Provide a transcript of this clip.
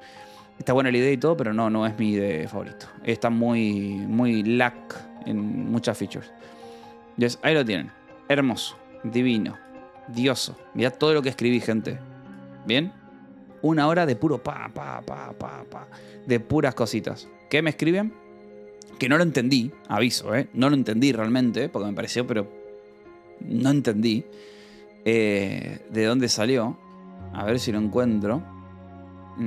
Está buena la idea y todo, pero no es mi IDE favorito. Está muy lack en muchas features. Entonces, ahí lo tienen. Hermoso, divino, dioso. Mirad todo lo que escribí, gente. ¿Bien? 1 hora de puro de puras cositas. ¿Qué me escriben? Que no lo entendí, aviso, no lo entendí realmente, porque me pareció, pero no entendí de dónde salió. A ver si lo encuentro.